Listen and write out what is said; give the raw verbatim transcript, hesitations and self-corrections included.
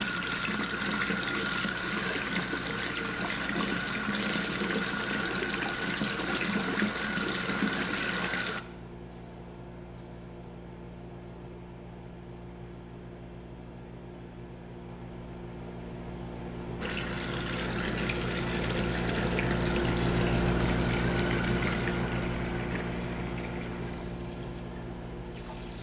(no speech)